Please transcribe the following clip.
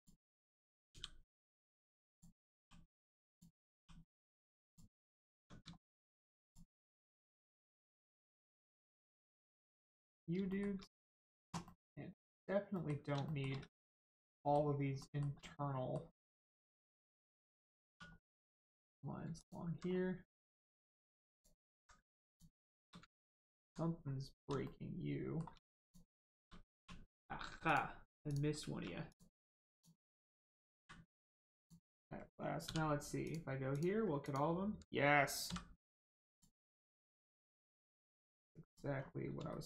You dudes, and definitely don't need all of these internal lines along here. Something's breaking you. Aha! I missed one of you. At last. Now let's see. If I go here, we'll look at all of them. Yes! Exactly what I was